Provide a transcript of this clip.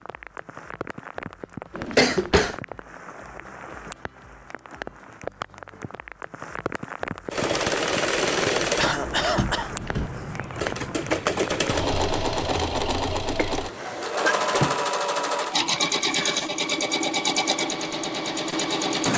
(no speech)